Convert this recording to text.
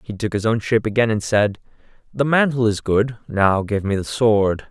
He took his own shape again and said, "The mantle is good, now give me the sword."